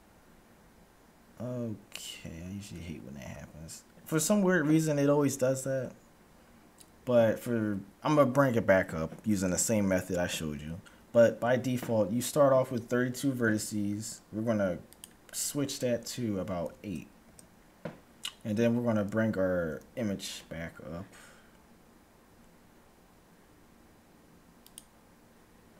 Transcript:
Okay, I usually hate when that happens. For some weird reason, it always does that. But I'm gonna bring it back up using the same method I showed you. But by default, you start off with 32 vertices. We're gonna switch that to about 8. And then we're gonna bring our image back up.